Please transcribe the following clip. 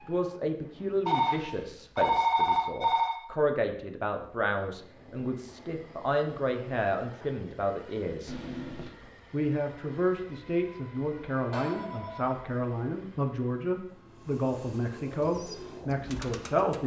It was a peculiarly vicious face that he saw, corrugated about the brows, and with stiff iron-grey hair untrimmed about the ears. We have traversed the states of North Carolina, of South Carolina, of Georgia, the Gulf of Mexico, Mexico itself,